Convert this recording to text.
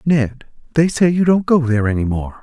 Ned, they say you don't go there anymore.